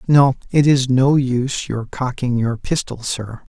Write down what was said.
No, it is no use your cocking your pistol, sir.